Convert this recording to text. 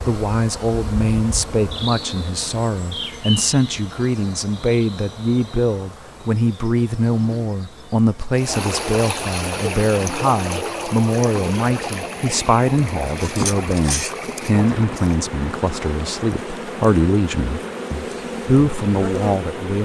The wise old man spake much in his sorrow, and sent you greetings, and bade that ye build, when he breathed no more, on the place of his balefire a barrow high, memorial mighty. He spied in hall the hero band, kin and clansmen cluster asleep, hardy liegemen, who from the wall that